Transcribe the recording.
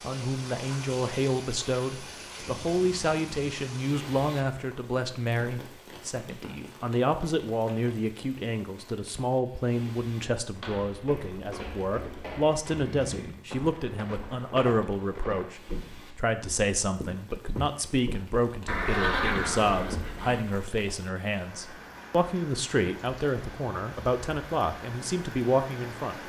on whom the angel hail bestowed, the holy salutation used long after to bless Mary, second to you. On the opposite wall near the acute angle stood a small, plain wooden chest of drawers looking, as it were, lost in a desert. She looked at him with unutterable reproach, tried to say something, but could not speak and broke into bitter sobs, hiding her face in her hands. Walking in the street, out there at the corner, about 10 o'clock, and he seemed to be walking in front.